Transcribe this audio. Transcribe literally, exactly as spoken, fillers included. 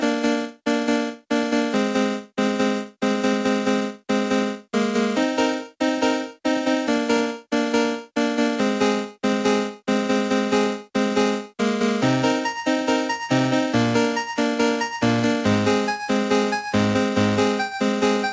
(no speech)